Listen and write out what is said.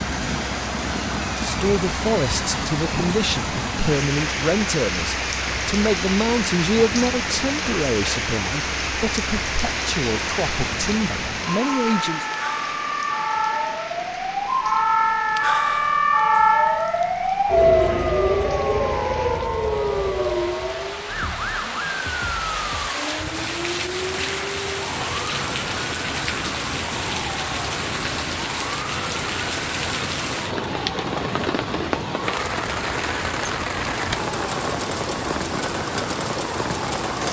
Restore the forests to the condition of permanent rent earners, to make the mountains yield not a temporary supply, but a perpetual crop of timber. Many agents...